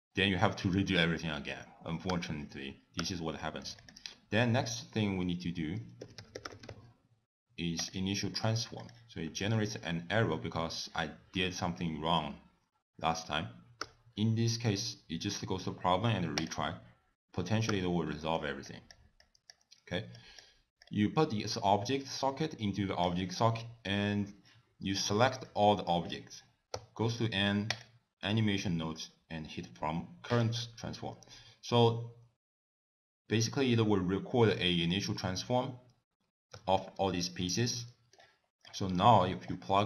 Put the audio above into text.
then you have to redo everything again. Unfortunately, this is what happens. Then next thing we need to do is initial transform. So it generates an error because I did something wrong last time. In this case, it just goes to problem and retry. Potentially it will resolve everything. Okay, you put this object socket into the object socket and you select all the objects. Goes to N, animation nodes, and hit from current transform. So basically it will record a initial transform of all these pieces. So now if you plug